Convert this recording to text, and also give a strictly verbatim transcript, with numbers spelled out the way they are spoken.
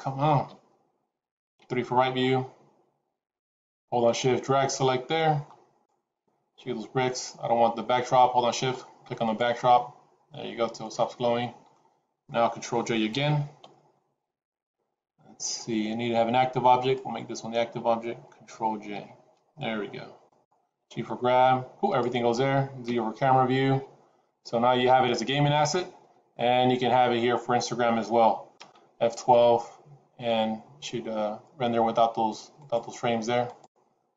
Come on. Three for right view. Hold on shift, drag select there. Choose those bricks. I don't want the backdrop. Hold on shift, click on the backdrop. There you go, till it stops glowing. Now control J again. Let's see, you need to have an active object. We'll make this one the active object. Control J. There we go. G for grab. Cool, everything goes there. Z over camera view. So now you have it as a gaming asset, and you can have it here for Instagram as well. F twelve, and should uh, render without those without those frames there.